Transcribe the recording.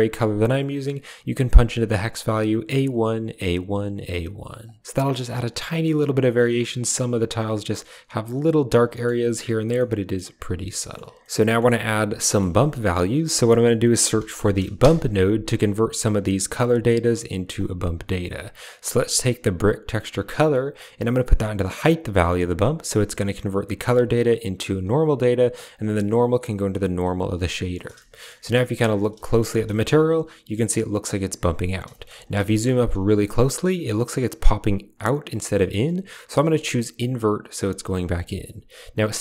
color that I'm using, you can punch into the hex value A1, A1, A1. So that'll just add a tiny little bit of variation. Some of the tiles just have little dark areas here and there, but it is pretty subtle. So now I want to add some bump values. So what I'm going to do is search for the bump node to convert some of these color datas into a bump data. So let's take the brick texture color, and I'm going to put that into the height value of the bump. So it's going to convert the color data into normal data, and then the normal can go into the normal of the shader. So now if you kind of look closely at the material, you can see it looks like it's bumping out. Now if you zoom up really closely, it looks like it's popping out instead of in. So I'm going to choose invert, so it's going back in. Now